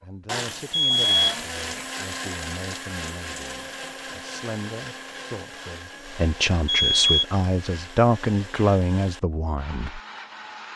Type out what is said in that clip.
And there, sitting in the lap was the American lady, a slender, thoughtful enchantress with eyes as dark and glowing as the wine.